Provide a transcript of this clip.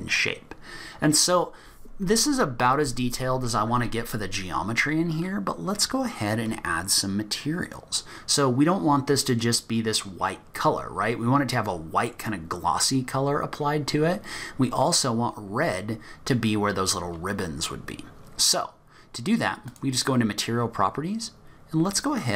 shape. And so this is about as detailed as I want to get for the geometry in here, but let's go ahead and add some materials. So we don't want this to just be this white color, right? We want it to have a white kind of glossy color applied to it. We also want red to be where those little ribbons would be. So to do that, we just go into material properties and let's go ahead